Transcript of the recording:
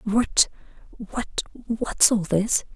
What's all this?